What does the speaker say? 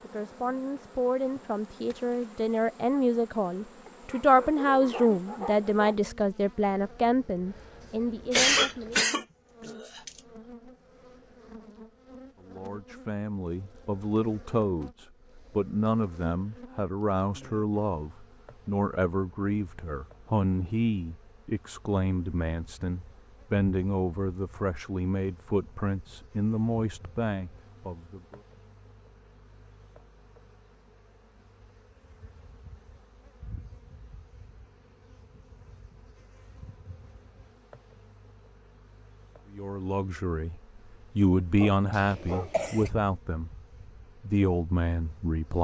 The correspondence poured in from theatre, dinner, and music hall to Torpenhow's room that they might discuss their plan of campaign in the event of A large family of little toads, but none of them had aroused her love, nor ever grieved her. "Hun-hee!" exclaimed Manston, bending over the freshly made footprints in the moist bank of the brook. Your luxury, you would be unhappy without them, the old man replied.